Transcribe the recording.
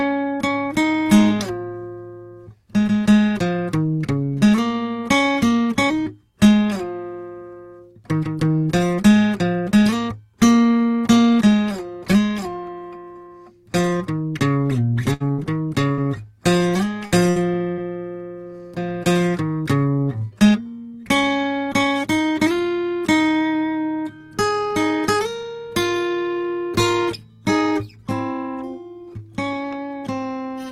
(no speech)